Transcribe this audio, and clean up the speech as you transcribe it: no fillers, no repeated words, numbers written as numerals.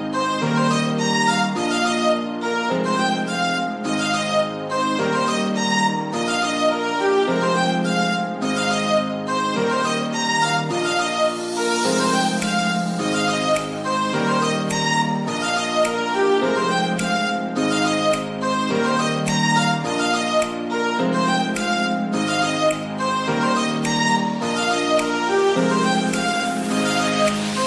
(no speech)